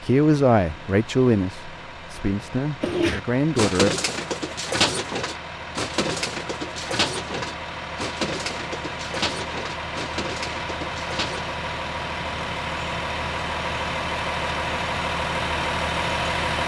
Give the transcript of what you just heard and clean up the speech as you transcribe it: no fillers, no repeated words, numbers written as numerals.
Here was I, Rachel Innes, spinster, the granddaughter of...